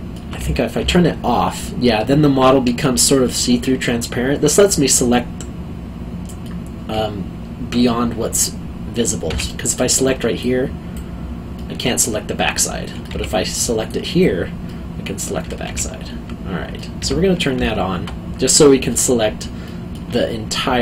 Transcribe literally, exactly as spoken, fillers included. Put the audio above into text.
I think if I turn it off, yeah, then the model becomes sort of see-through transparent. This lets me select um, beyond what's visible, because if I select right here, I can't select the backside. But if I select it here, I can select the backside. Alright, so we're going to turn that on, just so we can select the entire